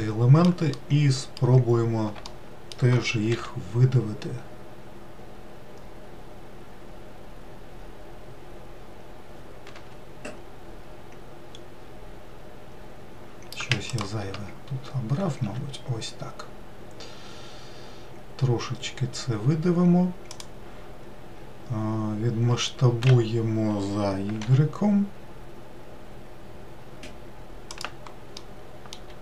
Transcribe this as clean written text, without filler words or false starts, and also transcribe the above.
елементи і спробуємо теж їх видавити. Щось я зайве тут обрав, мабуть, ось так. Трошечки це видавимо. Відмасштабуємо за Y.